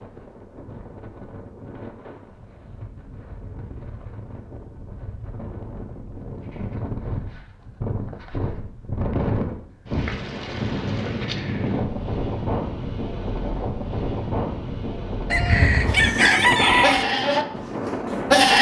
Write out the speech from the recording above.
(no speech)